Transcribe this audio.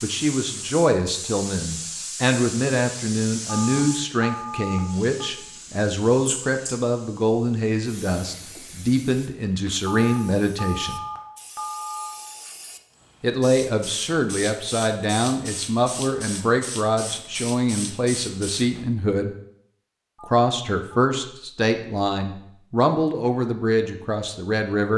But she was joyous till noon, and with mid-afternoon a new strength came, which, as rose crept above the golden haze of dust, deepened into serene meditation. It lay absurdly upside down, its muffler and brake rods showing in place of the seat and hood, crossed her first state line, rumbled over the bridge across the Red River,